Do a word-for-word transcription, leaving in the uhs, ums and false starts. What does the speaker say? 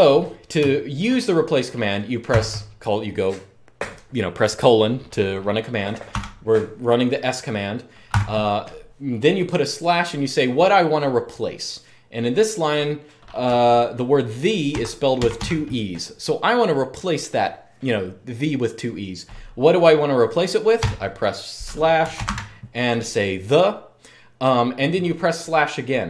So to use the replace command, you press col you go, you know, press colon to run a command. We're running the S command. Uh, then you put a slash and you say what I want to replace. And in this line, uh, the word the is spelled with two E's. So I want to replace that, you know, the with two E's. What do I want to replace it with? I press slash and say the, um, and then you press slash again.